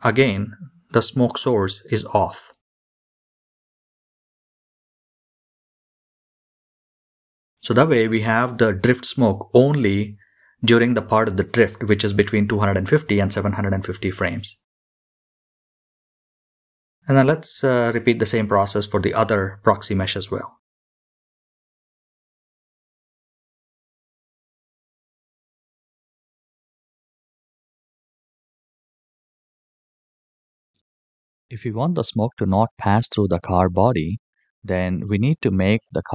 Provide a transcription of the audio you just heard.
Again, the smoke source is off. So that way we have the drift smoke only during the part of the drift which is between 250 and 750 frames. And then let's repeat the same process for the other proxy mesh as well. If we want the smoke to not pass through the car body, then we need to make the